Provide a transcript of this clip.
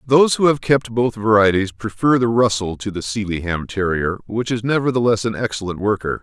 Those who have kept both varieties prefer the Russell to the Sealyham Terrier, which is nevertheless an excellent worker.